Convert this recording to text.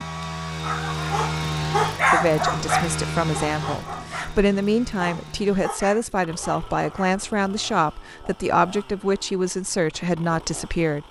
the veg and dismissed it from his anvil. But in the meantime, Tito had satisfied himself by a glance round the shop that the object of which he was in search had not disappeared.